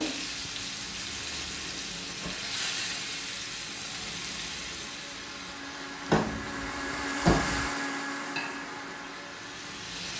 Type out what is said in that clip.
(no speech)